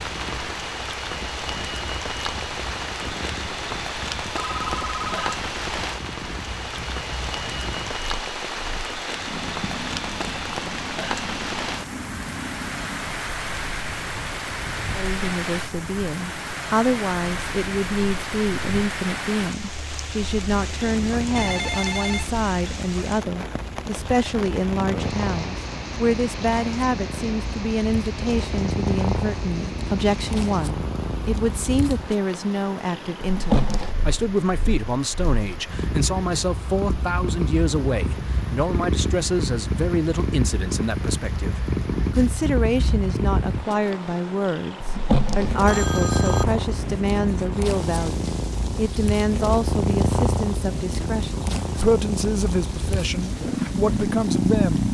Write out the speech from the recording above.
Universal being. Otherwise, it would need sweet and infinite being. She should not turn her head on one side and the other, especially in large towns, where this bad habit seems to be an invitation to the impertinent. Objection 1. It would seem that there is no active intellect. I stood with my feet upon the Stone Age, and saw myself 4,000 years away, and all my distresses as very little incidence in that perspective. Consideration is not acquired by words. An article so precious demands a real value. It demands also the assistance of discretion. Acquaintances of his profession, what becomes of them?